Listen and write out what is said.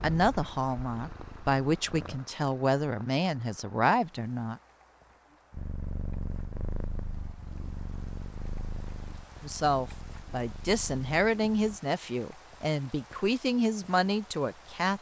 Another hallmark by which we can tell whether a man has arrived or not himself by disinheriting his nephew and bequeathing his money to a Catholic